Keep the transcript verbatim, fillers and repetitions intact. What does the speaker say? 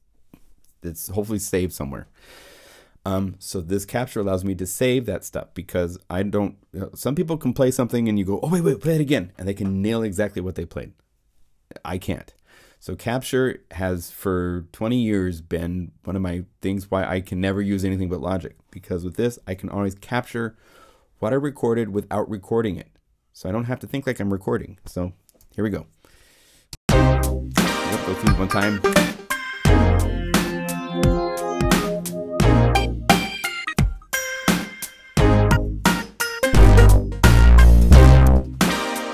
it's hopefully saved somewhere. Um, so this capture allows me to save that stuff, because I don't, you know, some people can play something and you go, oh, wait, wait, play it again. And they can nail exactly what they played. I can't. So capture has for twenty years been one of my things why I can never use anything but Logic, because with this, I can always capture what I recorded without recording it. So I don't have to think like I'm recording. So here we go. Let's go through one time.